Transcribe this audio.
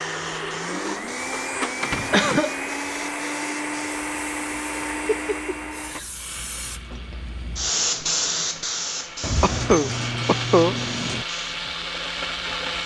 Oh.